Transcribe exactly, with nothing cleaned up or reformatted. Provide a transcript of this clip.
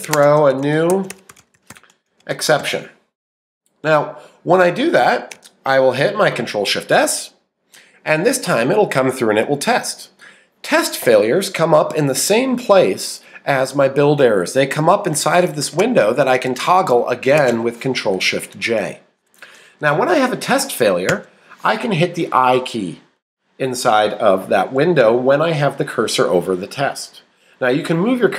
throw a new exception. Now, when I do that, I will hit my Control Shift S, and this time it'll come through and it will test. Test failures come up in the same place as my build errors. They come up inside of this window that I can toggle again with Control Shift J. Now, when I have a test failure, I can hit the I key inside of that window when I have the cursor over the test. Now, you can move your